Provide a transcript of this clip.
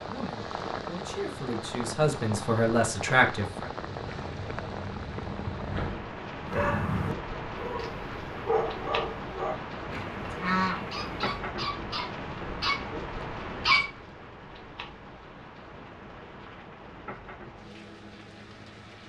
Women will cheerfully choose husbands for her less attractive friends.